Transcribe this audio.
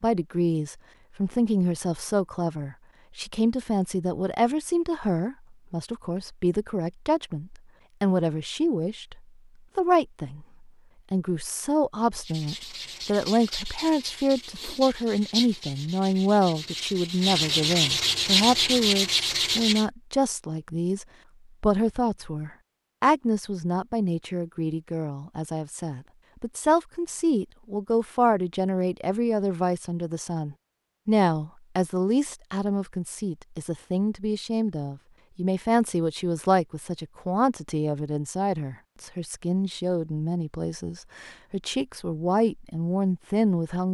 By degrees, from thinking herself so clever, she came to fancy that whatever seemed to her must, of course, be the correct judgment, and whatever she wished, the right thing, and grew so obstinate that at length her parents feared to thwart her in anything, knowing well that she would never give in. Perhaps her words were not just like these, but her thoughts were. Agnes was not by nature a greedy girl, as I have said, but self-conceit will go far to generate every other vice under the sun. Now, as the least atom of conceit is a thing to be ashamed of, you may fancy what she was like with such a quantity of it inside her. Her skin showed in many places. Her cheeks were white and worn thin with hunger.